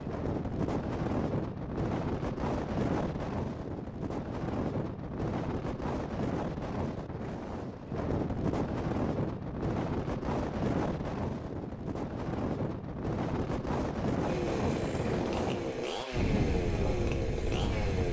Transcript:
(no speech)